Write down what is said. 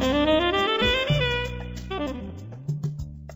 (no speech)